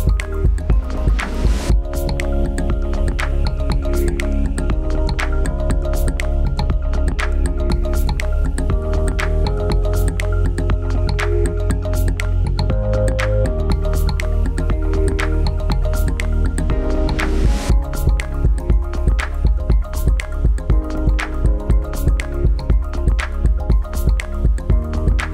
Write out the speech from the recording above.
(no speech)